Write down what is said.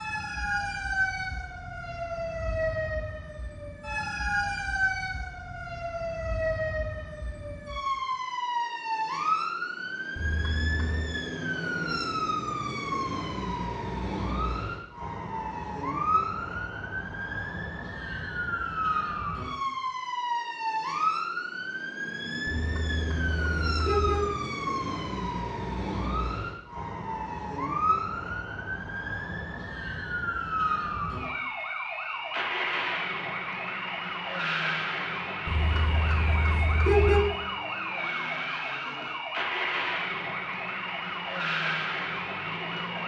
(no speech)